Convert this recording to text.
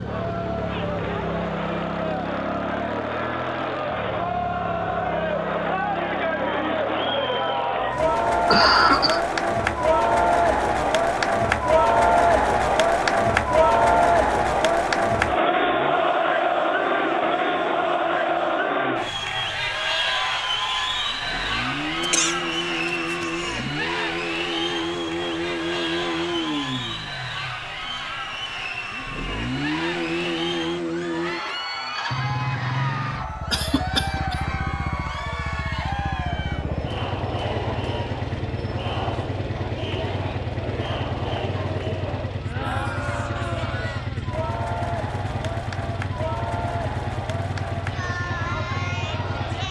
(no speech)